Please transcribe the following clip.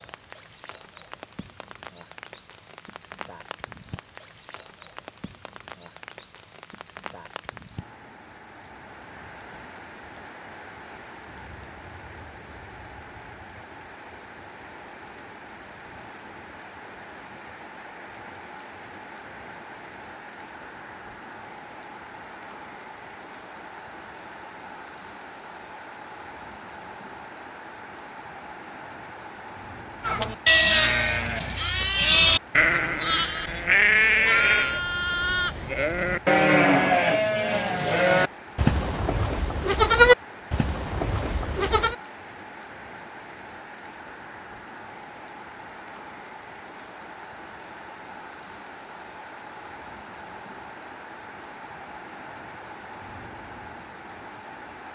Start. Start.